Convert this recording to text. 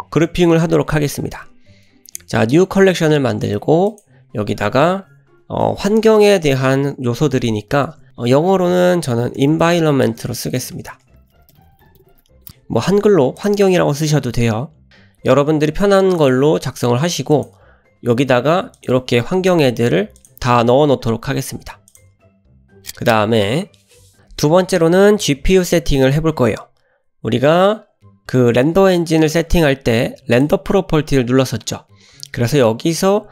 그룹핑을 하도록 하겠습니다. 자, 뉴 컬렉션을 만들고 여기다가 환경에 대한 요소들이니까 영어로는 저는 environment로 쓰겠습니다. 뭐 한글로 환경이라고 쓰셔도 돼요. 여러분들이 편한 걸로 작성을 하시고 여기다가 이렇게 환경 애들을 다 넣어 놓도록 하겠습니다. 그 다음에 두 번째로는 GPU 세팅을 해볼 거예요. 우리가 그 렌더 엔진을 세팅할 때 렌더 프로퍼티를 눌렀었죠. 그래서 여기서